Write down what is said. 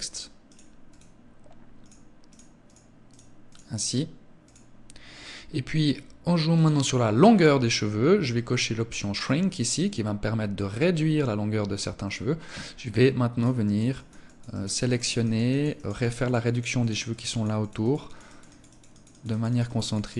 texte. Ainsi. Et puis, en jouant maintenant sur la longueur des cheveux, je vais cocher l'option Shrink ici, qui va me permettre de réduire la longueur de certains cheveux. Je vais maintenant venir sélectionner, refaire la réduction des cheveux qui sont là autour, de manière concentrique.